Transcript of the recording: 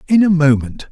In a moment,